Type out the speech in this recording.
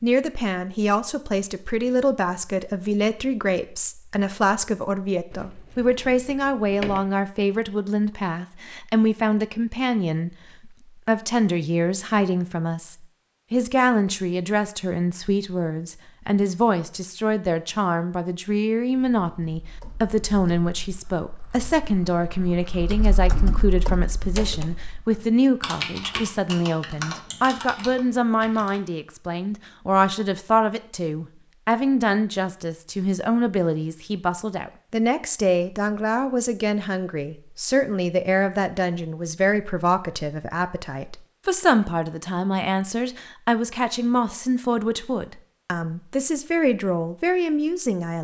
Near the pan he also placed a pretty little basket of Velletri grapes and a flask of Orvieto. We were tracing our way along our favourite woodland path, and we found the companion of tender years hiding from us. His gallantry addressed her in sweet words, and his voice destroyed their charm by the dreary monotony of the tone in which he spoke. A second door communicating, as I concluded from its position, with the new cottage, was suddenly opened. "I've got burdens on my mind," he explained, "or I should have thought of it too." Having done justice to his own abilities, he bustled out. The next day Danglars was again hungry. Certainly the air of that dungeon was very provocative of appetite. "For some part of the time," I answered, "I was catching moths in Fordwitch Wood." "This is very droll, very amusing," I